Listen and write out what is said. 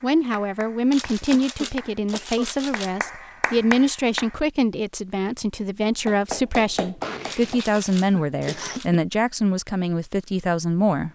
When, however, women continued to picket in the face of arrest, the administration quickened its advance into the venture of suppression. 50,000 men were there, and that Jackson was coming with 50,000 more